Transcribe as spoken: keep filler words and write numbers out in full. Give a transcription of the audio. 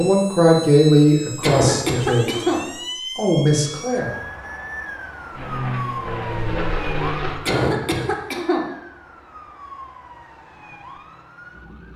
Someone cried gaily across the street, "Oh, Miss Claire."